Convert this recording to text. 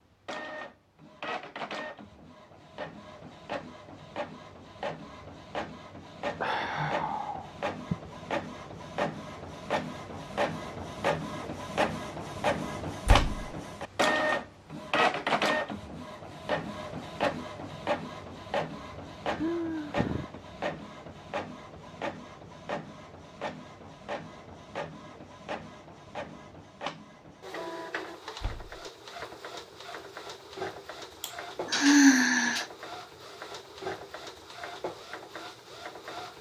(no speech)